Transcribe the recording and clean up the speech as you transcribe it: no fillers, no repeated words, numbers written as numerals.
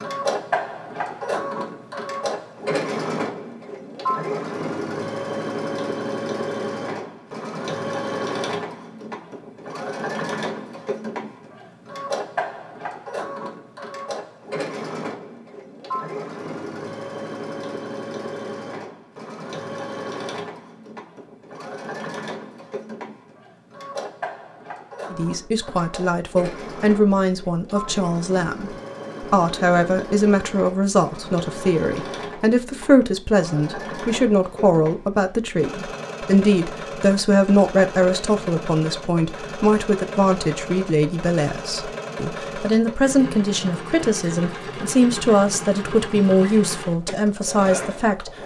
Is quite delightful and reminds one of Charles Lamb. Art, however, is a matter of result, not of theory, and if the fruit is pleasant, we should not quarrel about the tree. Indeed, those who have not read Aristotle upon this point might with advantage read Lady Bellairs. But in the present condition of criticism, it seems to us that it would be more useful to emphasize the fact